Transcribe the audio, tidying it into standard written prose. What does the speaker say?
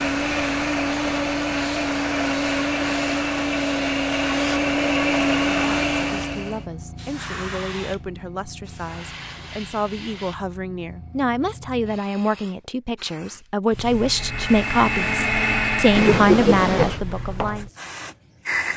These two lovers. Instantly Willoughby opened her lustrous eyes and saw the eagle hovering near. Now I must tell you that I am working at 2 pictures, of which I wished to make copies, same kind of matter as the Book of Lines.